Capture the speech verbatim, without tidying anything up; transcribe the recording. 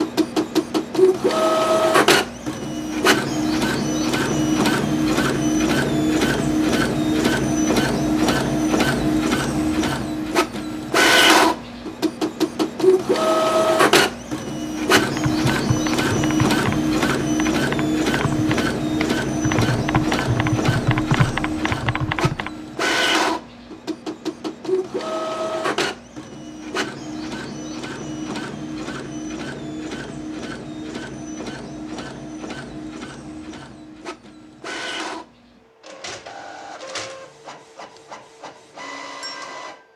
(no speech)